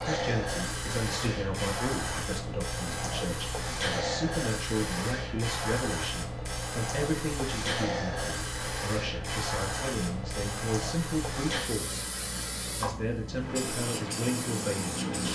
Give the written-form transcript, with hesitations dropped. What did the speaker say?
Christianity is understood now by all Protestant doctrines of the Church as a supernatural, miraculous revelation of everything which is revealed in God. Russia, besides aliens, they employ simple brute force, as their temporal power is willing to obey the Church.